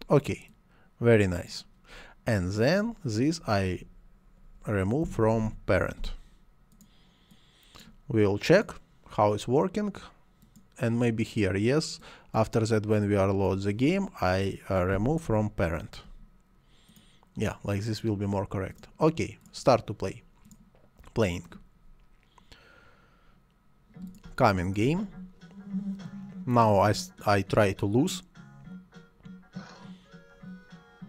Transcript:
Okay, very nice. And then this I remove from parent. We'll check how it's working, and maybe here, yes. After that, when we are load the game, I remove from parent. Yeah, like this will be more correct. Okay, start to play. Playing. Coming game. Now I try to lose.